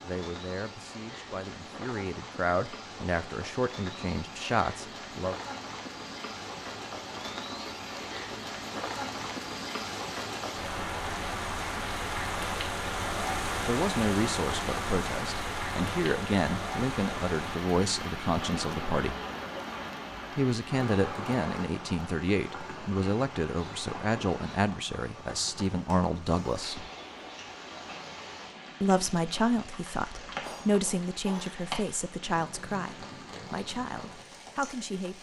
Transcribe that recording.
They were there, besieged by the infuriated crowd, and after a short interchange of shots, Love... There was no resource but a protest, and here again Lincoln uttered the voice of the conscience of the party. He was a candidate again in 1838, and was elected over so agile an adversary as Stephen Arnold Douglas. "Love's my child," he thought, noticing the change of her face at the child's cry. "My child? How can she hate